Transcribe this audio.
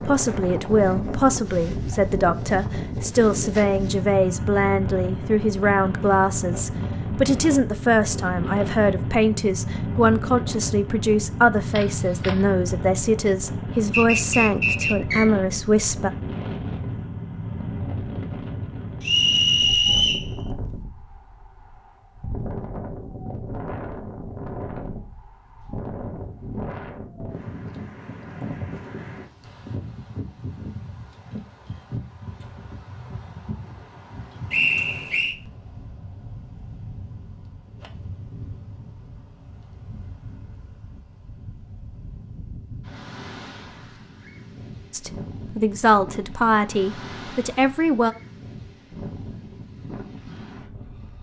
"Possibly it will, possibly," said the doctor, still surveying Gervase blandly through his round glasses. "But it isn't the first time I have heard of painters who unconsciously produce other faces than those of their sitters." His voice sank to an amorous whisper. With exalted piety, that every